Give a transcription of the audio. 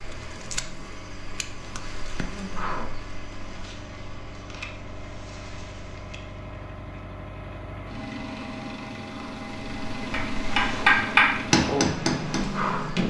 (no speech)